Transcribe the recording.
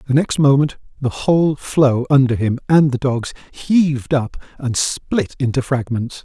The next moment, the whole floe under him and the dogs heaved up and split into fragments.